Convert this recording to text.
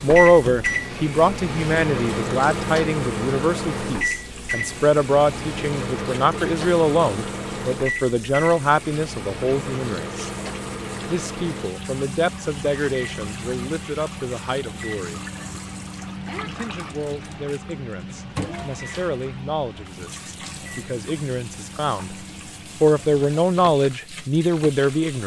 Moreover, he brought to humanity the glad tidings of universal peace, and spread abroad teachings which were not for Israel alone, but were for the general happiness of the whole human race. His people, from the depths of degradation, were lifted up to the height of glory. In the contingent world, there is ignorance. Necessarily, knowledge exists, because ignorance is found. For if there were no knowledge, neither would there be ignorance.